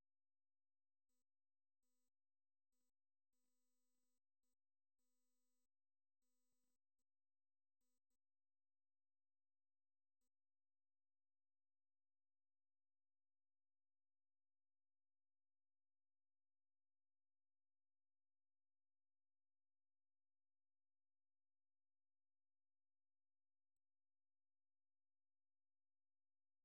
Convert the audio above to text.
(no speech)